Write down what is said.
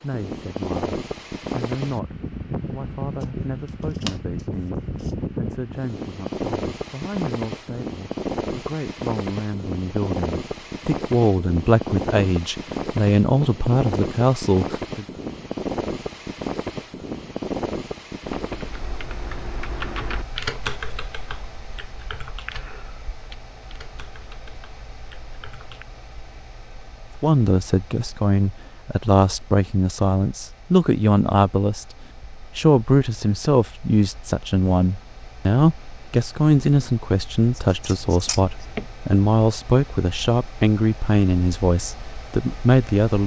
"No," said Myles, "I know not, for my father hath never spoken of those things when Sir James was not here. Behind the North Stable were great long rambling buildings, thick walled and black with age, lay an older part of the castle, "Wonder," said Gascoyne, at last breaking the silence. "Look at yon arbalist. Sure Brutus himself used such an one." Now Gascoyne's innocent question touched a sore spot, and Myles spoke with a sharp, angry pain in his voice that made the other